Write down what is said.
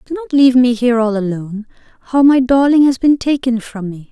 Do not leave me here all alone. How my darling has been taken from me.